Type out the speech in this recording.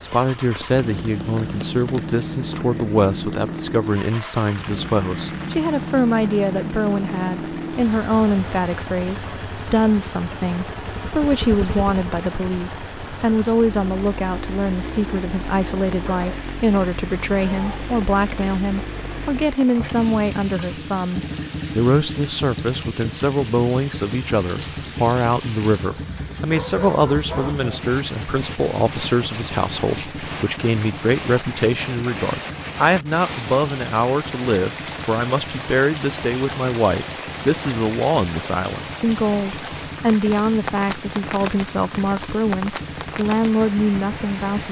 Spotted Deer said that he had gone a considerable distance toward the west without discovering any signs of his foes. She had a firm idea that Berwin had, in her own emphatic phrase, done something for which he was wanted by the police, and was always on the lookout to learn the secret of his isolated life in order to betray him, or blackmail him, or get him in some way under her thumb. They rose to the surface within several bow lengths of each other, far out in the river. I made several others for the ministers and principal officers of his household, which gained me great reputation and regard. I have not above an hour to live, for I must be buried this day with my wife. This is the law in this island. In gold, and beyond the fact that he called himself Mark Berwin, the landlord knew nothing about him.